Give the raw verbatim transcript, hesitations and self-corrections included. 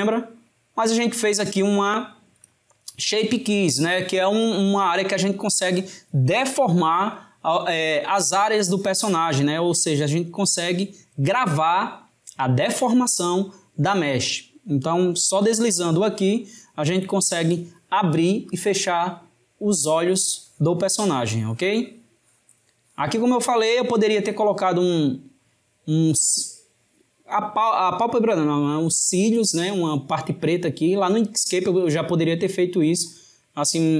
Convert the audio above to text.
lembra? Mas a gente fez aqui uma Shape Keys, né? Que é um, uma área que a gente consegue deformar é, as áreas do personagem, né? Ou seja, a gente consegue gravar a deformação da mesh. Então, só deslizando aqui, a gente consegue abrir e fechar os olhos do personagem, ok? Aqui, como eu falei, eu poderia ter colocado um, um a, pál a pálpebra, não, os cílios, né? Uma parte preta aqui. Lá no Inkscape eu já poderia ter feito isso, assim,